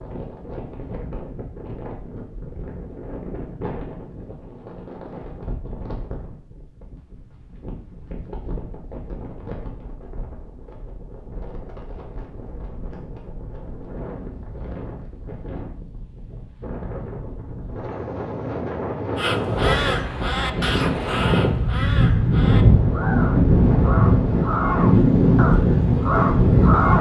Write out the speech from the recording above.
(no speech)